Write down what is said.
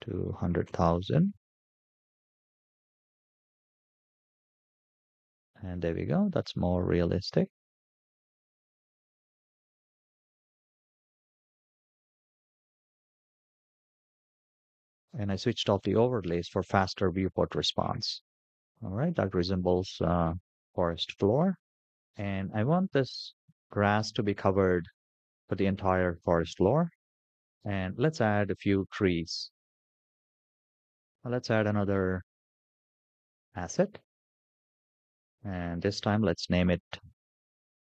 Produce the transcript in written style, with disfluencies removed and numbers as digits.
200,000. And there we go. That's more realistic. And I switched off the overlays for faster viewport response. All right, that resembles forest floor. And I want this grass to be covered for the entire forest floor. And let's add a few trees. Let's add another asset. And this time let's name it